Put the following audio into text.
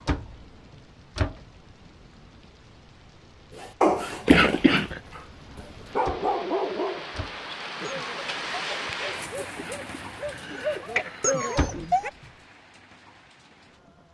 (no speech)